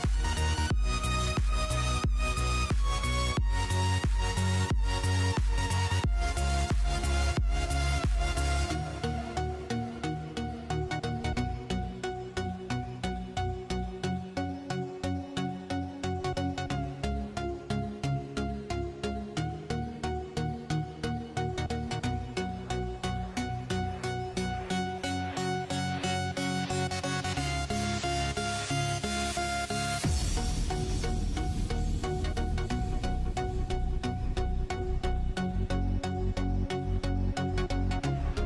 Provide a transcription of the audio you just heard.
(no speech)